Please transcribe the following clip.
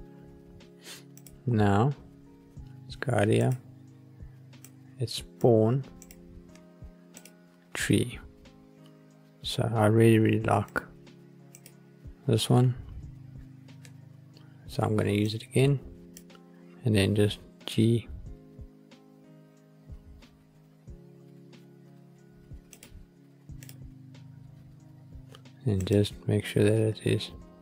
Now let's go out here. Let's spawn tree. So I really like this one, so I'm going to use it again, and then just G. And just make sure that it is